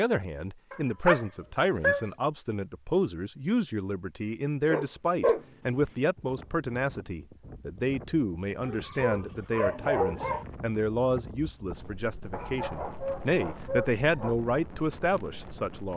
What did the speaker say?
the other hand, in the presence of tyrants and obstinate opposers, use your liberty in their despite, and with the utmost pertinacity, that they too may understand that they are tyrants, and their laws useless for justification, nay, that they had no right to establish such laws.